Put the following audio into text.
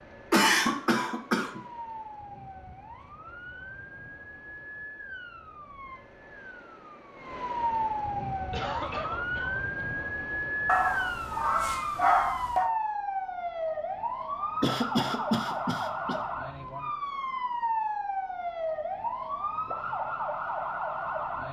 (no speech)